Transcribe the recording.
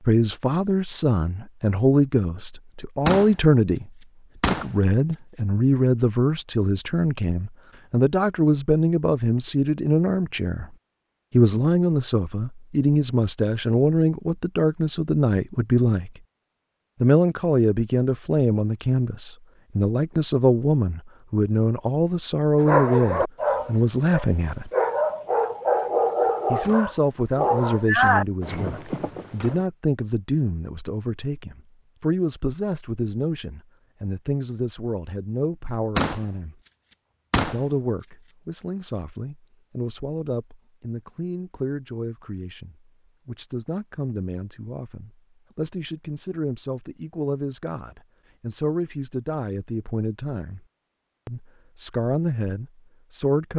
Praise Father, Son, and Holy Ghost to all eternity. Dick read and reread the verse till his turn came, and the doctor was bending above him, seated in an armchair. He was lying on the sofa, eating his mustache and wondering what the darkness of the night would be like. The melancholia began to flame on the canvas, in the likeness of a woman who had known all the sorrow in the world and was laughing at it. He threw himself without reservation into his work, and did not think of the doom that was to overtake him, for he was possessed with his notion, and the things of this world had no power upon him. He fell to work, whistling softly, and was swallowed up in the clean, clear joy of creation, which does not come to man too often, lest he should consider himself the equal of his God, and so refuse to die at the appointed time. Scar on the head, sword cut